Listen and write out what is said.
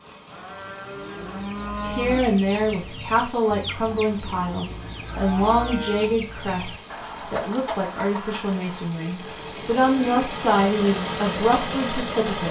Here and there were castle-like crumbling piles and long, jagged crests that looked like artificial masonry. But on the north side it was abruptly precipitous.